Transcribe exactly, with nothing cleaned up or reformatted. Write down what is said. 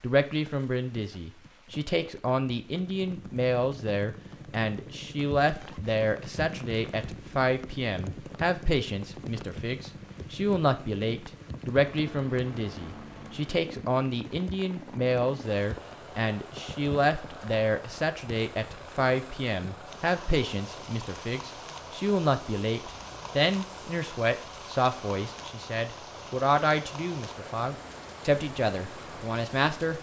directly from Brindisi. She takes on the Indian males there, and she left there Saturday at five p m Have patience, Mister Figgs. She will not be late. Directly from Brindisi. She takes on the Indian males there, and she left there Saturday at five p m Have patience, Mister Figgs. She will not be late. Then, in her sweet, soft voice, she said, "What ought I to do, Mister Fogg?" "Accept each other. One as master,